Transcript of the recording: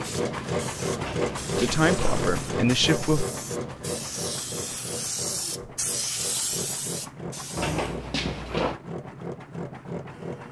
The time popper, and the ship will...